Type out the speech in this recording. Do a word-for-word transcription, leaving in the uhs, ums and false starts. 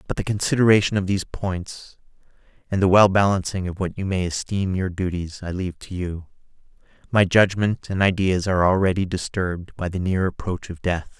But the consideration of these points and the well-balancing of what you may esteem your duties I leave to you. My judgment and ideas are already disturbed by the near approach of death.